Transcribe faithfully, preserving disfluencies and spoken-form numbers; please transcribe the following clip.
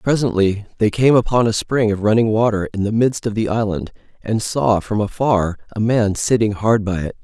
Presently they came upon a spring of running water in the midst of the island, and saw from afar a man sitting hard by it.